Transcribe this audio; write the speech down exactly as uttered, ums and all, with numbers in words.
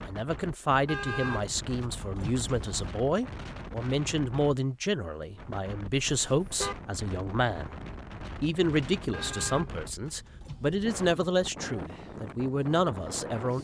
I never confided to him my schemes for amusement as a boy, or mentioned more than generally my ambitious hopes as a young man. Even ridiculous to some persons, but it is nevertheless true that we were none of us ever on